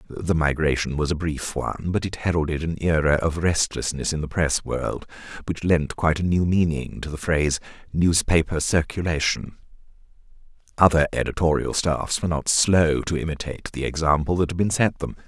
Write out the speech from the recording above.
The migration was a brief one, but it heralded an era of restlessness in the press world, which lent quite a new meaning to the phrase newspaper circulation. Other editorial staffs were not slow to imitate the example that had been set them.